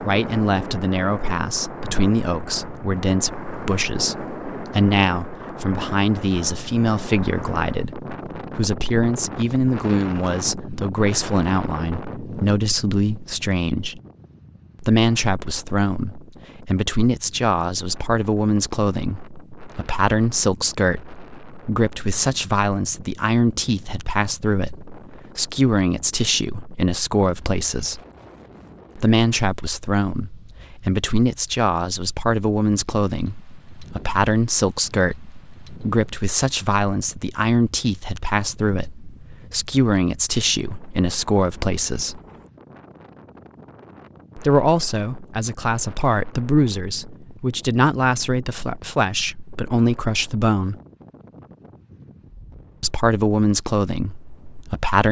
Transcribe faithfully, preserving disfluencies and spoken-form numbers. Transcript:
Right and left of the narrow pass between the oaks were dense bushes, and now from behind these a female figure glided, whose appearance even in the gloom was, though graceful in outline, noticeably strange. The man-trap was thrown, and between its jaws was part of a woman's clothing, a patterned silk skirt, gripped with such violence that the iron teeth had passed through it, skewering its tissue in a score of places. The man-trap was thrown, and between its jaws was part of a woman's clothing, a patterned silk skirt, gripped with such violence that the iron teeth had passed through it, skewering its tissue in a score of places. There were also, as a class apart, the bruisers, which did not lacerate the fle- flesh, but only crushed the bone. It was part of a woman's clothing, a pattern